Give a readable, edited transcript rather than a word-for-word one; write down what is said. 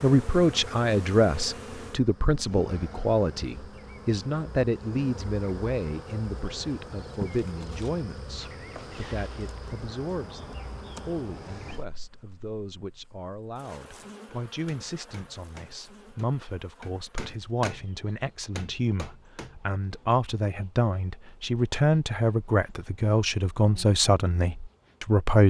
The reproach I address to the principle of equality is not that it leads men away in the pursuit of forbidden enjoyments, but that it absorbs them wholly in quest of those which are allowed. By due insistence on this, Mumford of course put his wife into an excellent humour, and after they had dined, she returned to her regret that the girl should have gone so suddenly to repose